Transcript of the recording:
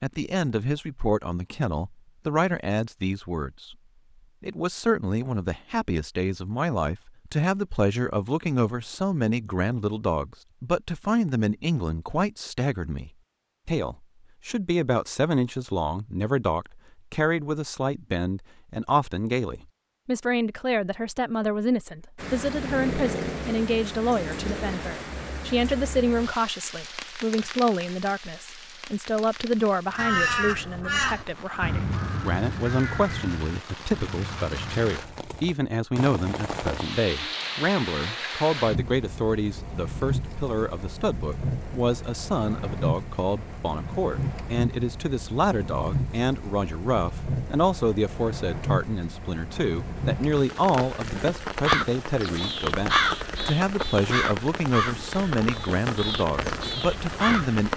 At the end of his report on the kennel, the writer adds these words: "It was certainly one of the happiest days of my life to have the pleasure of looking over so many grand little dogs, but to find them in England quite staggered me." Tail should be about 7 inches long, never docked, carried with a slight bend, and often gaily. Miss Vrain declared that her stepmother was innocent, visited her in prison, and engaged a lawyer to defend her. She entered the sitting room cautiously, moving slowly in the darkness, and stole up to the door behind which Lucian and the detective were hiding. Granite was unquestionably a typical Scottish Terrier, even as we know them at the present day. Rambler, called by the great authorities the first pillar of the stud book, was a son of a dog called Bon Accord, and it is to this latter dog and Roger Ruff, and also the aforesaid Tartan and Splinter II, that nearly all of the best present-day pedigrees go back. To have the pleasure of looking over so many grand little dogs, but to find them in